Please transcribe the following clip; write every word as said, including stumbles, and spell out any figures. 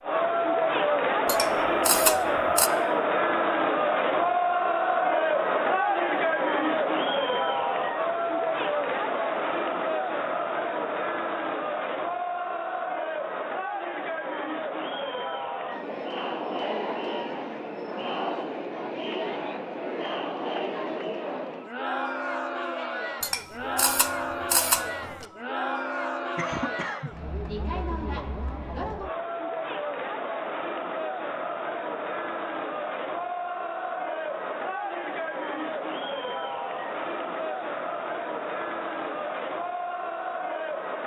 (no speech)